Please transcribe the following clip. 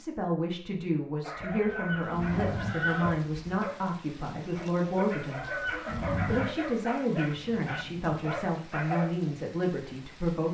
Isabel wished to do was to hear from her own lips that her mind was not occupied with Lord Warburton. But if she desired the assurance, she felt herself by no means at liberty to provoke